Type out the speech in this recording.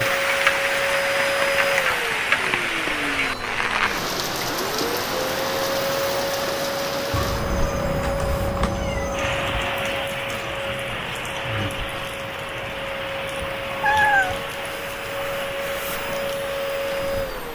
(no speech)